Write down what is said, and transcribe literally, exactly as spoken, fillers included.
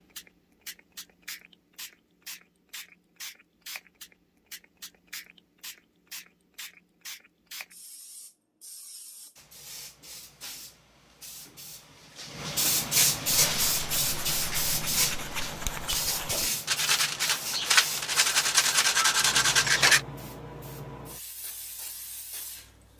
(no speech)